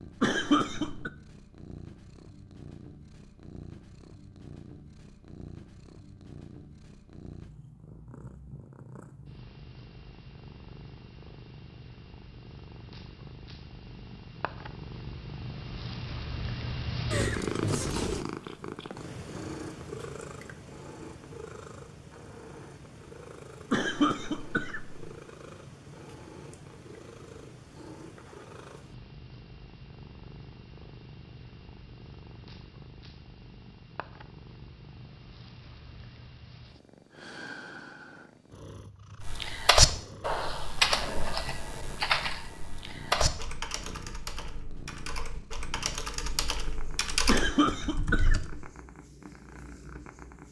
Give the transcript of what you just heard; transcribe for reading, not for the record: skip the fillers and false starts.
(no speech)